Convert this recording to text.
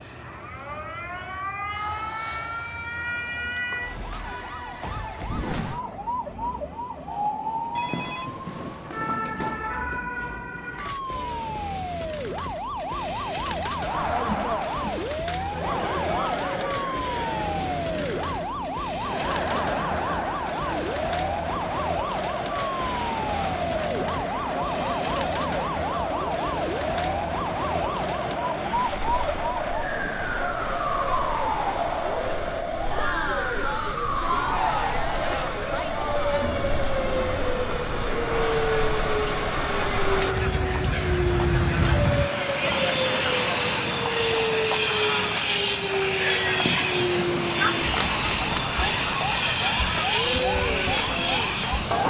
(no speech)